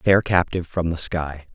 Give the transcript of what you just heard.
Air captive from the sky.